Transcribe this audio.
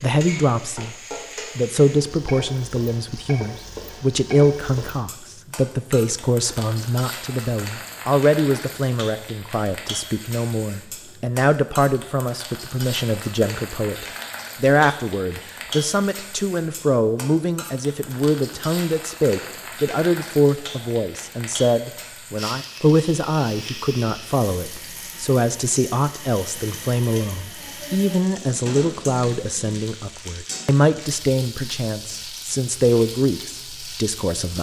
The heavy dropsy that so disproportions the limbs with humours, which it ill concocts, that the face corresponds not to the belly. Already was the flame-erecting quiet to speak no more, and now departed from us with the permission of the gentle poet. Thereafterward, the summit to and fro, moving as if it were the tongue that spake, it uttered forth a voice, and said, when I... For with his eye he could not follow it, so as to see aught else than flame alone, even as a little cloud ascending upward. I might disdain, perchance, since they were Greeks, discourse of